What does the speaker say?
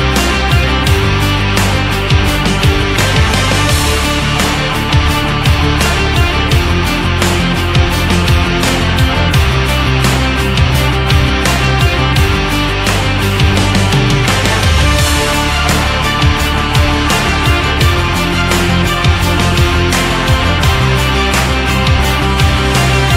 (no speech)